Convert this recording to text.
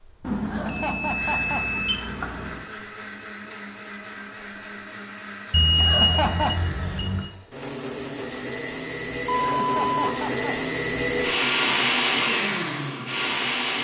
(no speech)